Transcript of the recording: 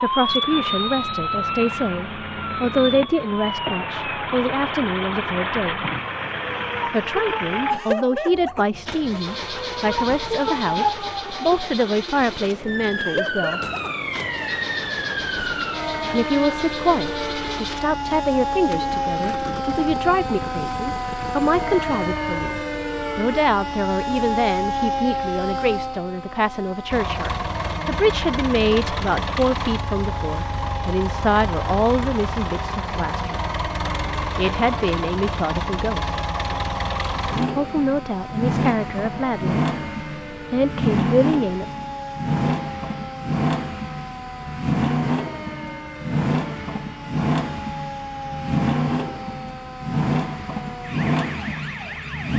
The prosecution rested, as they say, although they didn't rest much, all the afternoon of the third day. The trunk room, although heated by steam heat, like the rest of the house, boasted of a fireplace and mantel as well. "And if you will sit quiet, and stop tapping your fingers together until you drive me crazy, I might contrive it for you." No doubt there were even then heaped neatly on a gravestone in the Casanova churchyard. The bridge had been made about 4 feet from the floor, and inside were all the missing bits of plaster. It had been a methodical ghost. Awful, no doubt, in his character of madman, and came booming in.